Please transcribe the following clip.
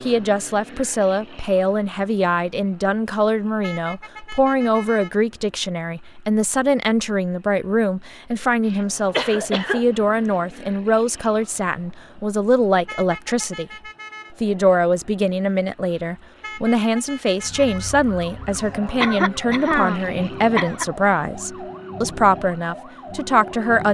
He had just left Priscilla, pale and heavy-eyed in dun-colored merino, poring over a Greek dictionary, and the sudden entering the bright room and finding himself facing Theodora North in rose-colored satin was a little like electricity. Theodora was beginning a minute later, when the handsome face changed suddenly as her companion turned upon her in evident surprise. It was proper enough to talk to her